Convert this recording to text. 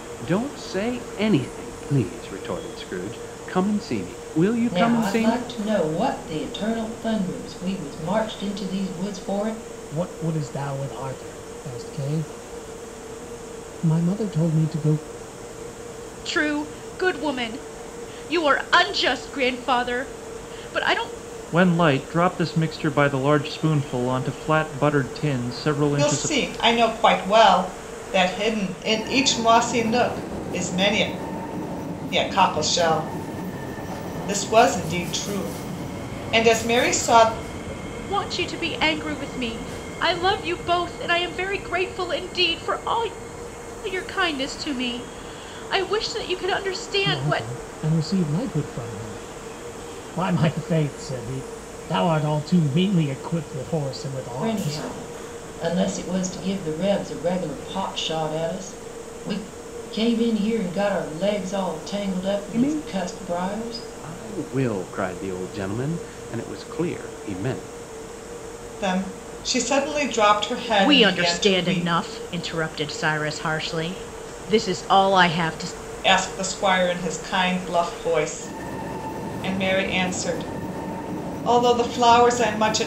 Don't say anything, please, retorted Scrooge. Come and see me. Will you come and see me? Now, I'd like to know what the eternal thunders we was marched into these woods for it. What wouldest thou with Arthur? Asked Kay. My mother told me to go... True, good woman. You are unjust, grandfather. But I don't... When light, drop this mixture by the large spoonful onto flat buttered tins several inches... You'll see, I know quite well that hidden in each mossy nook is many a cockle shell. This was indeed true. And as Mary saw... I want you to be angry with me. I love you both, and I am very grateful indeed for all your kindness to me. I wish that you could understand what... And receive knighthood from him. By my faith, said he, thou art all too meanly equipped with horse and with arms. Anyhow, unless it was to give the Rebs a regular pot shot at us, we came in here and got our legs all tangled up in these cussed briars. I will, cried the old gentleman, and it was clear he meant it. Then she suddenly dropped her head. We understand enough, interrupted Cyrus harshly. This is all I have to... asked the squire in his kind, bluff voice. And Mary answered, although the flowers and much